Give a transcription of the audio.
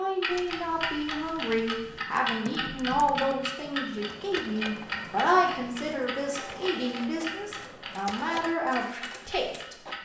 I may not be hungry, having eaten all those things you gave me, but I consider this eating business a matter of taste.